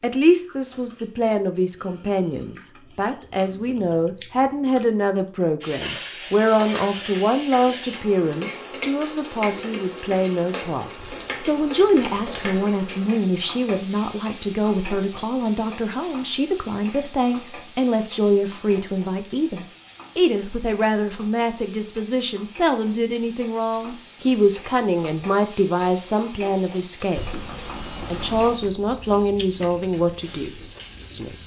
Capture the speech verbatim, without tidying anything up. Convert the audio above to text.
At least this was the plan of his companions, but, as we know, Hadden had another program, whereon after one last appearance, two of the party would play no part. So when Julia asked her one afternoon if she would not like to go with her to call on Doctor Holmes, she declined with thanks, and left Julia free to invite Edith. Edith, with a rather phlegmatic disposition, seldom did anything wrong. He was cunning and might devise some plan of escape, and Charles was not long in resolving what to do.